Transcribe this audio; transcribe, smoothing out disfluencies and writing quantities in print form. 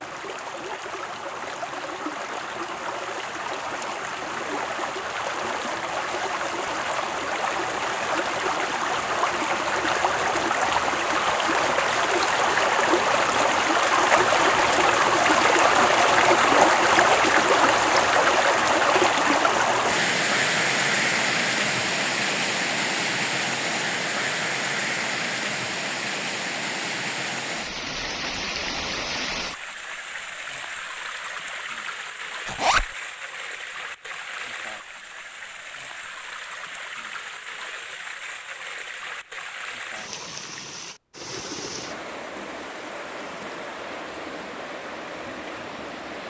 (no speech)